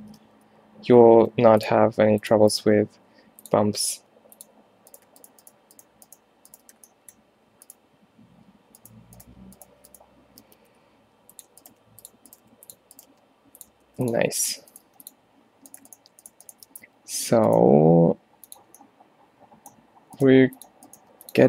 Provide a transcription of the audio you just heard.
you'll not have any troubles with bumps. Nice. So we're